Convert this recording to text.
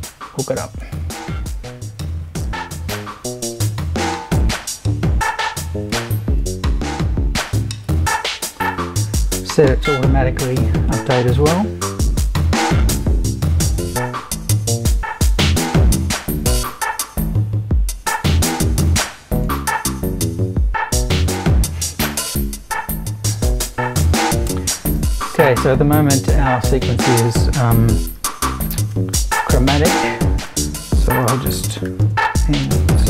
hook it up. Set it to automatically update as well. Okay, so at the moment our sequence is chromatic, so I'll just hang this